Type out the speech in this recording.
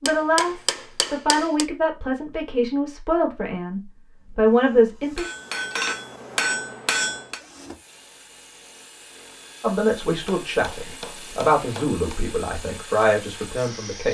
But alas, the final week of that pleasant vacation was spoiled for Anne by one of those Of minutes we stood chatting about the Zulu people, I think, for I had just returned from the Cape.